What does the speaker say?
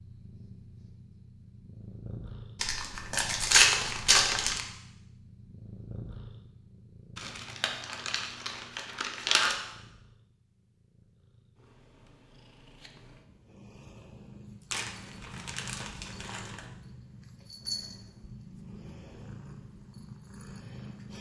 (no speech)